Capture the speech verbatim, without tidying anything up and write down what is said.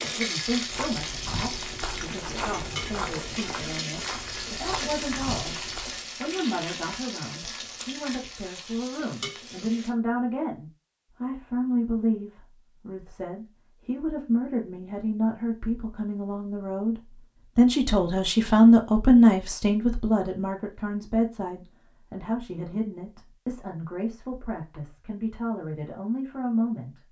그래서 무슨 so much about? because it's off the favorite pizza on it. But that wasn't all. When your mother got her run, you went upstairs to her room and didn't come down again. I firmly believe, Ruth said, he would have murdered me had he not heard people coming along the road. Then she told how she found the open knife stained with blood at Margaret Carne's bedside, and how she had hidden it. This ungraceful practice can be tolerated only for a moment.